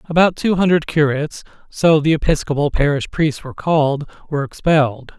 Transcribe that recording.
About 200 curates, so the Episcopal parish priests were called, were expelled.